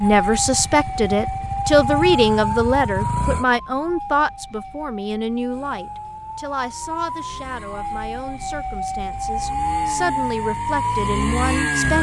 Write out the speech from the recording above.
Never suspected it, till the reading of the letter put my own thoughts before me in a new light, till I saw the shadow of my own circumstances suddenly reflected in one special